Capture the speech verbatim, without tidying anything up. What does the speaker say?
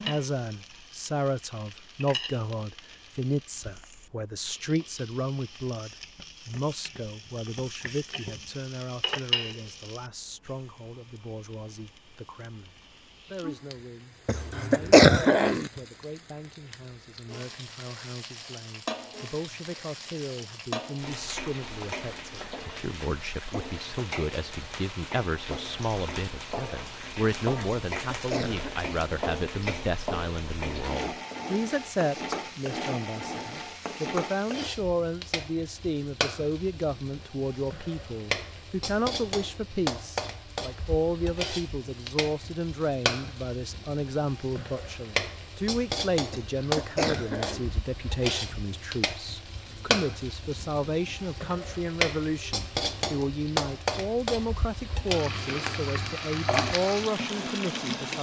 Azan, Saratov, Novgorod, Vinitsa, where the streets had run with blood, Moscow, where the Bolsheviki had turned their artillery against the last stronghold of the bourgeoisie, the Kremlin. There is no wind, and where the great banking houses and mercantile houses lay, the Bolshevik artillery had been indiscriminately effective. Your lordship would be so good as to give me ever so small a bit of heaven. Were it no more than half a league, I'd rather have it than the best island in the world. Please accept, Mister Ambassador, the profound assurance of the esteem of the Soviet government toward your people, who cannot but wish for peace, like all the other peoples exhausted and drained by this unexampled butchery. Two weeks later, General Kaledin received a deputation from his troops. Committees for salvation of country and revolution, who will unite all democratic forces so as to aid all Russian committees for